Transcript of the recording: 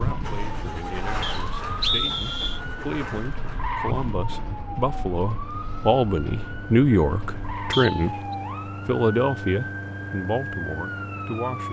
route played for Indianapolis, Dayton, Cleveland, Columbus, Buffalo, Albany, New York, Trenton, Philadelphia, and Baltimore to Washington.